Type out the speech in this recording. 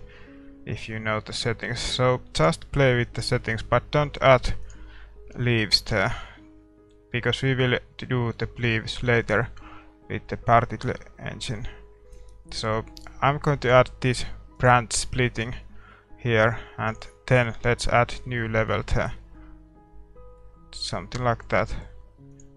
if you know the settings. So just play with the settings, but don't add leaves there, because we will do the leaves later with the particle engine. So I'm going to add this branch splitting here, and then let's add new level there, something like that.